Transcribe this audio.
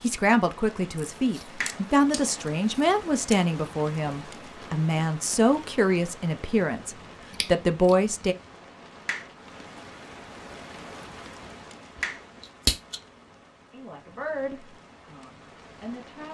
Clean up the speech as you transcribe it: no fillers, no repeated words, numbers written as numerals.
He scrambled quickly to his feet and found that a strange man was standing before him, a man so curious in appearance that the boy like a bird, and the